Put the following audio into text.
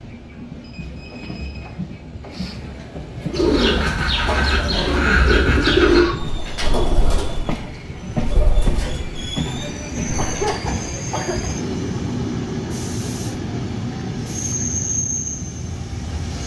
(no speech)